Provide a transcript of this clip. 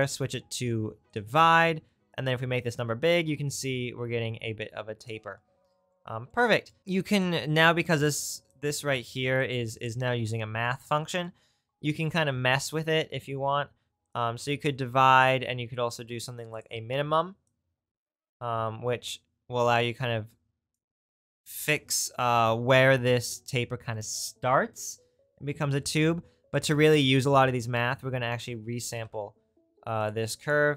Switch it to divide. And then if we make this number big, you can see we're getting a bit of a taper. Perfect. You can now, because this right here is now using a math function, you can kind of mess with it if you want. So you could divide, and you could also do something like a minimum, which will allow you kind of fix where this taper kind of starts and becomes a tube. But to really use a lot of these math, we're going to actually resample this curve.